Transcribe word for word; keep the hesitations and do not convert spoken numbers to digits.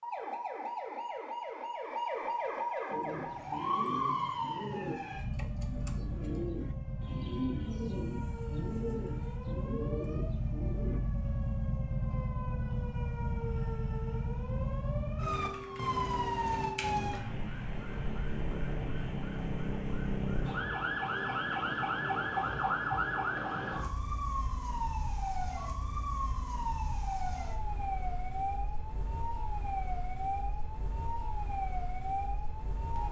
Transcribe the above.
(no speech)